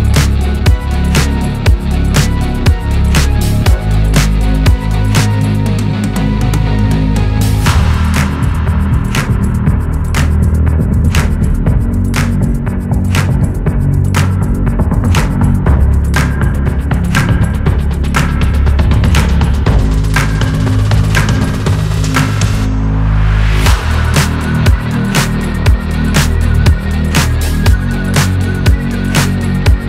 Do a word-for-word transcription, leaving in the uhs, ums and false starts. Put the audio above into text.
(no speech)